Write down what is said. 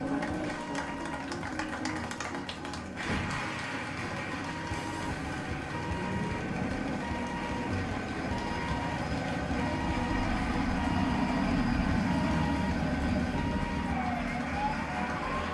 (no speech)